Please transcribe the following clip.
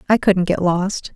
I couldn't get lost.